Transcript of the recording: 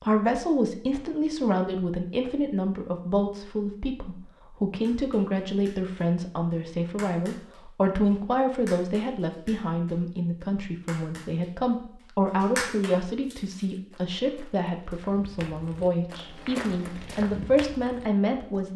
Our vessel was instantly surrounded with an infinite number of boats full of people, who came to congratulate their friends on their safe arrival, or to inquire for those they had left behind them in the country from whence they had come, or out of curiosity to see a ship that had performed so long a voyage. Evening, and the first man I met was